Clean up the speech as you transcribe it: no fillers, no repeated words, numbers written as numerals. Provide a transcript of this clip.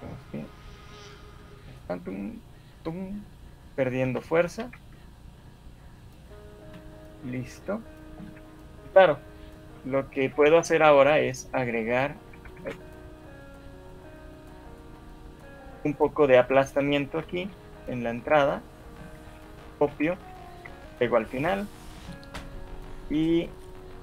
Ok. Están perdiendo fuerza. Listo. Claro, lo que puedo hacer ahora es agregar un poco de aplastamiento aquí en la entrada. Copio, pego al final y